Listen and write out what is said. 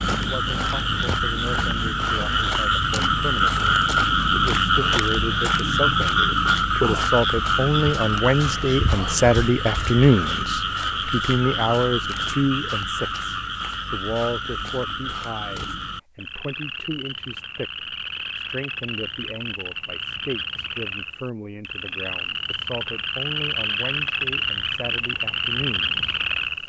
It was impossible for the north enders to occupy the fort permanently. It was stipulated that the south enders could assault it only on Wednesday and Saturday afternoons, between the hours of 2 and 6. The walls were 4 feet high and 22 inches thick, strengthened at the angles by stakes driven firmly into the ground, assaulted only on Wednesday and Saturday afternoons.